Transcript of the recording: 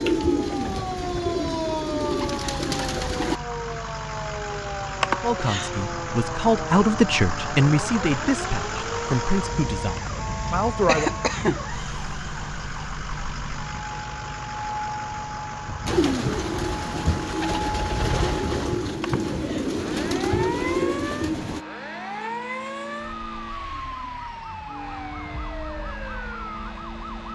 Volkonsky was called out of the church and received a dispatch from Prince Kutuzov.